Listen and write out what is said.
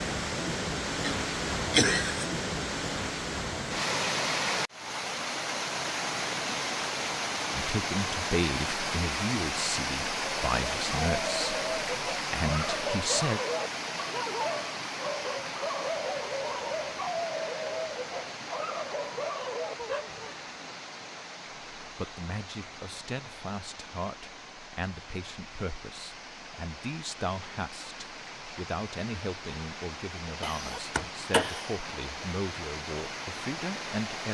Taken to bathe in a real sea by his nurse, and he said, but the magic of steadfast heart and the patient purpose, and these thou hast, without any helping or giving of ours, said the courtly Modia wore Elfrida and